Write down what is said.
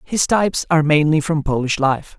His types are mainly from Polish life.